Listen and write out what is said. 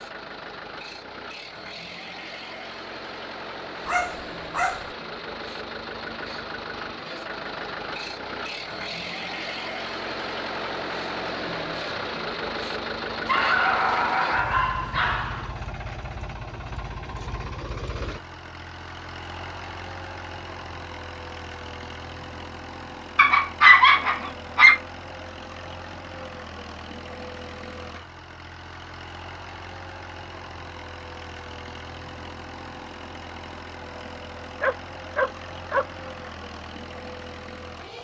(no speech)